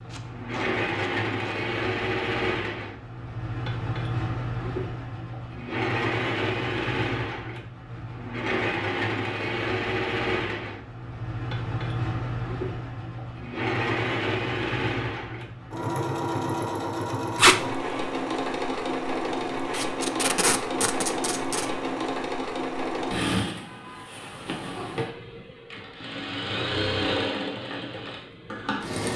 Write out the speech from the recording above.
(no speech)